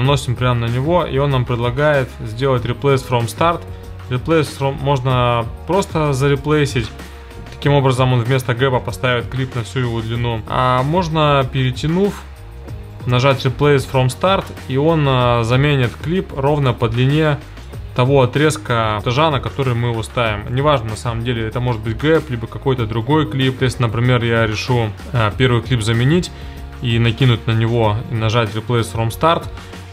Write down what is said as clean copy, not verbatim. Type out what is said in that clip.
Наносим прямо на него, и он нам предлагает сделать replace from start. Replace from можно просто зареплейсить. Таким образом он вместо гэпа поставит клип на всю его длину. А можно, перетянув, нажать replace from start, и он заменит клип ровно по длине того отрезка монтажа, на который мы его ставим. Неважно, на самом деле, это может быть гэп, либо какой-то другой клип. Если, например, я решу первый клип заменить и накинуть на него и нажать replace from start,